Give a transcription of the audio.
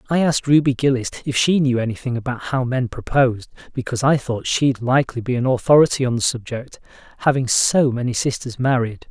I asked Ruby Gillis if she knew anything about how men proposed, because I thought she'd likely be an authority on the subject, having so many sisters married.